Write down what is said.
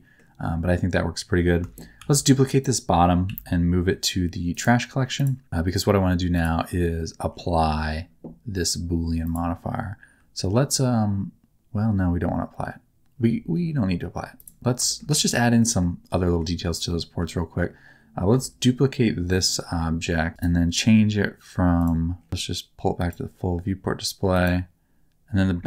but I think that works pretty good. Let's duplicate this bottom and move it to the trash collection because what I want to do now is apply this Boolean modifier. So let's, well, no, we don't want to apply it. We don't need to apply it. Let's just add in some other little details to those ports real quick. Let's duplicate this object and then change it from, let's just pull it back to the full viewport display. And then the